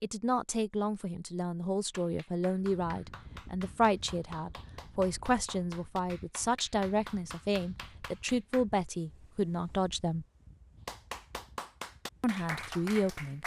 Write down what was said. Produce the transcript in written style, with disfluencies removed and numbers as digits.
It did not take long for him to learn the whole story of her lonely ride and the fright she had had, for his questions were fired with such directness of aim that truthful Betty could not dodge them. One hand through the opening,